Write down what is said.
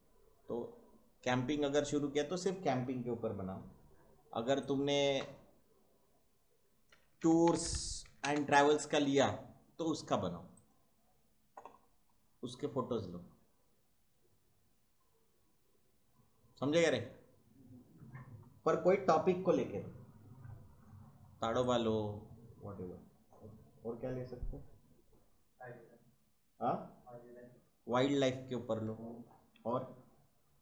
तो कैंपिंग अगर शुरू किया तो सिर्फ कैंपिंग के ऊपर बनाओ। अगर तुमने टूर्स एंड ट्रैवल्स का लिया तो उसका बनाओ, उसके फोटोज लो। समझे रे? पर कोई टॉपिक को लेके ताड़ोबा लो, व्हाटएवर। और क्या ले सकते हैं? हाँ, वाइल्ड लाइफ के ऊपर लो। और